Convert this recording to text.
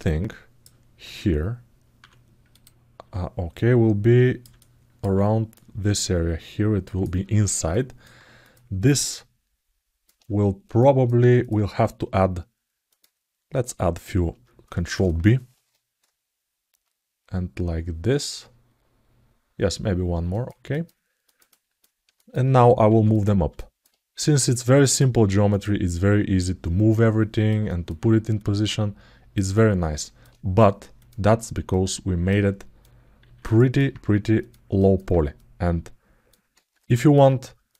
think here, okay, will be around this area here. It will be inside. This will probably, we'll have to add, let's add few, Control B, and like this. Yes, maybe one more, okay. And now I will move them up. Since it's very simple geometry, it's very easy to move everything and to put it in position. It's very nice, but that's because we made it pretty low poly. And if you want